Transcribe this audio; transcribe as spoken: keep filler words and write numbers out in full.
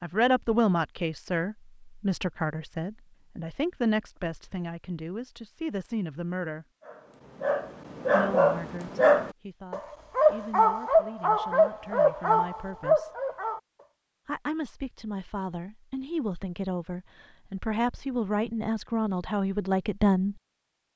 "I've read up the Wilmot case, sir," Mister Carter said, "and I think the next best thing I can do is to see the scene of the murder." "No, Margaret," he thought, "even your pleading shall not turn me from my purpose. I, I must speak to my father, and he will think it over, and perhaps he will write and ask Ronald how he would like it done."